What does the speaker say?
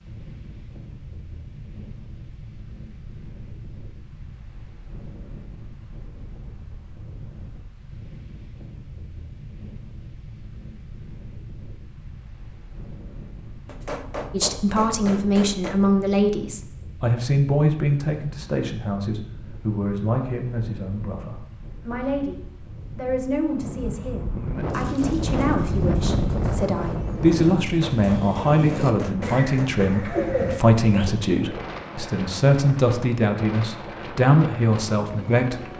Imparting information among the ladies. I have seen boys being taken to station houses who were as like him as his own brother. My lady, there is no one to see us here. I can teach you now if you wish, said I. These illustrious men are highly coloured in fighting trim and fighting attitude. Still a certain dusty dowdiness, down at heel self-neglect,